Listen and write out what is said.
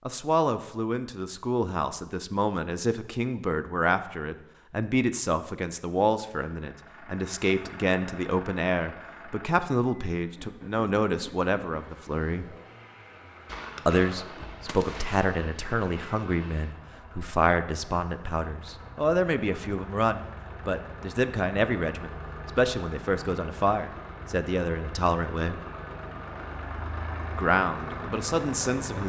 A swallow flew into the schoolhouse at this moment as if a kingbird were after it, and beat itself against the walls for a minute, and escaped again to the open air, but Captain Littlepage took no notice whatever of the flurry. Others spoke of tattered and eternally hungry men who fired despondent powders. "Oh, there may be a few of 'em run, but there's them kind in every regiment, especially when they first goes under fire," said the other in a tolerant way. Ground, but a sudden sense of